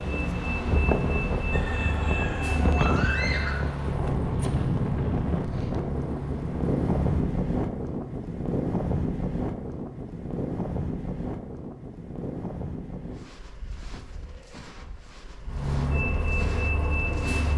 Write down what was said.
(no speech)